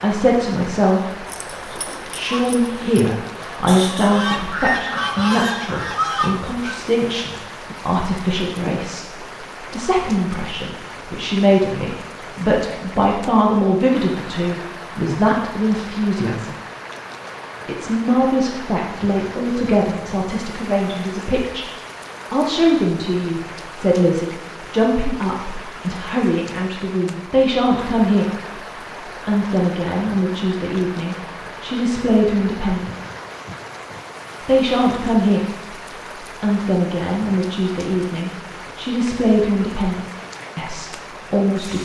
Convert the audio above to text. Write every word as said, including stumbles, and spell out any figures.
I said to myself, surely here I have found the perfection of natural in contradistinction of artificial grace. The second impression which she made of me, but by far the more vivid of the two, was that of enthusiasm. Its marvellous effect lay altogether its artistic arrangement as a picture. "I'll show them to you," said Lizzie, jumping up and hurrying out of the room. "They shan't come here." And then again, on the Tuesday evening, she displayed her independence. "They shan't come here." And then again, on the Tuesday evening, she displayed her independence. Yes, almost